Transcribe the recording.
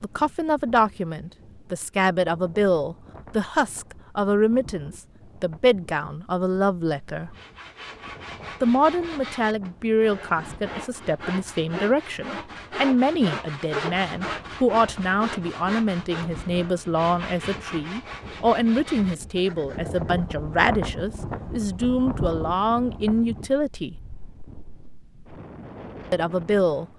The coffin of a document, the scabbard of a bill, the husk of a remittance, the bedgown of a love letter. The modern metallic burial casket is a step in the same direction, and many a dead man, who ought now to be ornamenting his neighbor's lawn as a tree, or enriching his table as a bunch of radishes, is doomed to a long inutility. Of a bill,